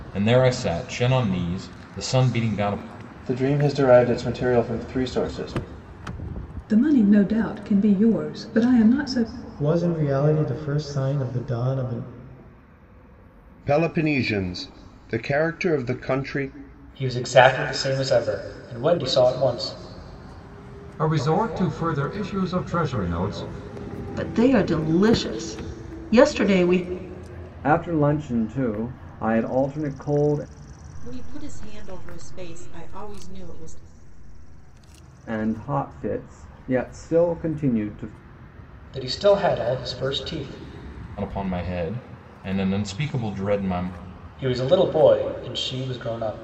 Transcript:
And there I sat, Shen on knees, the sun beating down upon me. The dream has derived its material from 3 sources. The money, no doubt, can be yours, but I am not so... Was in reality the first sign of the dawn of an... Peloponnesians, the character of the country... He was exactly the same as ever, and Wendy saw at once. A resort to further issues of treasury notes. But they are delicious. Yesterday we... After luncheon, too, I had alternate cold... When he put his hand over his face, I always knew it was... And hot fits, yet still continued to... That he still had all his first teeth. Upon my head, and an unspeakable dread in my mind. He was a little boy, and she was grown up.